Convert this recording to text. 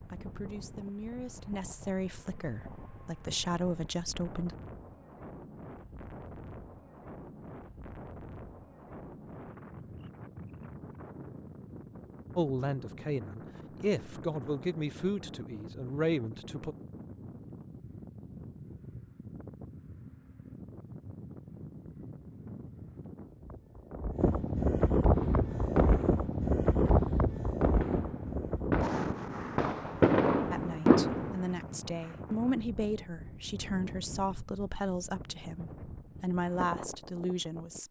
I could produce the merest necessary flicker, like the shadow of a just opened. O land of Canaan, if God will give me food to eat and raiment to put. That night and the next day, the moment he bade her, she turned her soft little petals up to him, and my last delusion was